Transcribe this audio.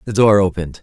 The door opened.